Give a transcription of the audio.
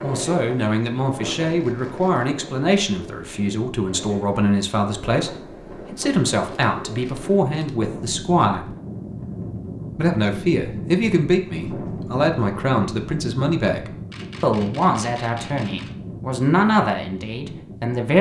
Also, knowing that Montfichet would require an explanation of the refusal to install Robin in his father's place, he'd set himself out to be beforehand with the squire. But have no fear, if you can beat me, I'll add my crown to the prince's money bag. Who was that attorney? Was none other, indeed, than the very